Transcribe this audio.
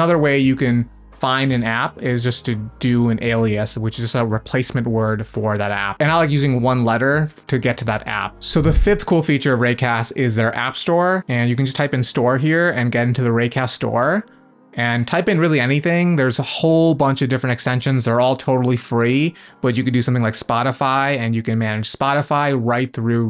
Another way you can find an app is just to do an alias, which is just a replacement word for that app. And I like using one letter to get to that app. So the fifth cool feature of Raycast is their app store. And you can just type in store here and get into the Raycast store and type in really anything. There's a whole bunch of different extensions. They're all totally free, but you could do something like Spotify and you can manage Spotify right through